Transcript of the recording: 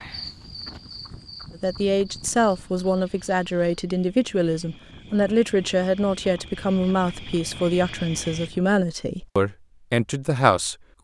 that the age itself was one of exaggerated individualism, and that literature had not yet become a mouthpiece for the utterances of humanity. Entered the house,